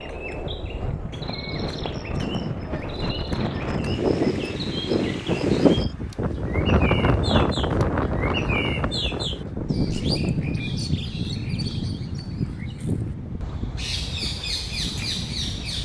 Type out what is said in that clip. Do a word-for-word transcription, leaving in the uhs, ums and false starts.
(no speech)